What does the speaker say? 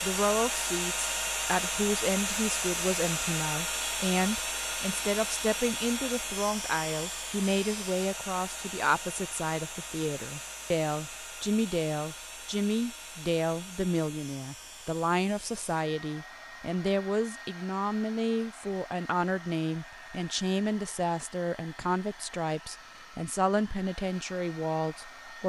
The row of seats at whose end he stood was empty now, and, instead of stepping into the thronged aisle, he made his way across to the opposite side of the theater. Jimmy Dale, the millionaire, the lion of society, and there was ignominy for an honored name, and shame and disaster and convict stripes and sullen penitentiary walls